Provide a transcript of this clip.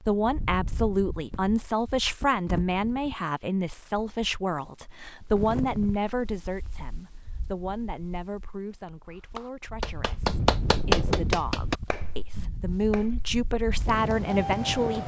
The one absolutely unselfish friend a man may have in this selfish world, the one that never deserts him, the one that never proves ungrateful or treacherous, is the dog. The moon, Jupiter, Saturn, and eventually